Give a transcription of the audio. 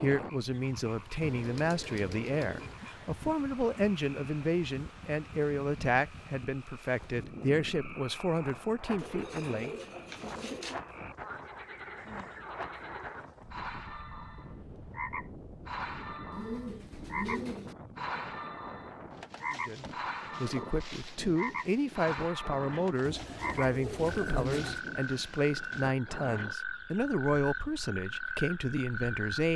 Here was a means of obtaining the mastery of the air. A formidable engine of invasion and aerial attack had been perfected. The airship was 414 feet in length, was equipped with two 85 horsepower motors driving 4 propellers and displaced 9 tons. Another royal personage came to the inventor's aid.